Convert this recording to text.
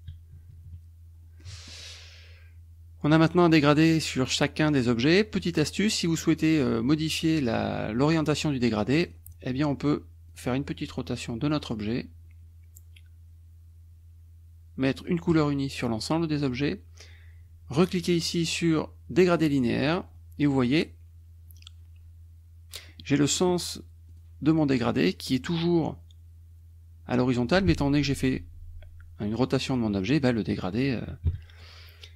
On a maintenant un dégradé sur chacun des objets. Petite astuce, si vous souhaitez modifier l'orientation du dégradé, eh bien on peut faire une petite rotation de notre objet, mettre une couleur unie sur l'ensemble des objets, recliquer ici sur dégradé linéaire, et vous voyez, j'ai le sens de mon dégradé qui est toujours à l'horizontale, mais étant donné que j'ai fait une rotation de mon objet, le dégradé